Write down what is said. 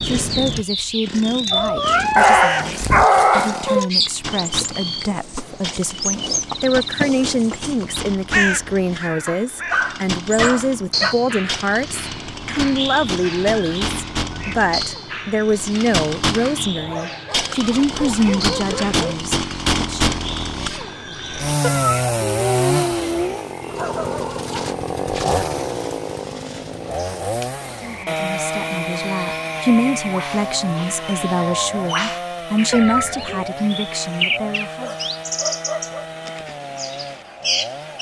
She spoke as if she had no right to criticize. Every tone expressed a depth of disappointment. There were carnation pinks in the king's greenhouses, and roses with golden hearts, and lovely lilies. But there was no rosemary. She didn't presume to judge others. She made her reflections, Isabel was sure, and she must have had a conviction that there were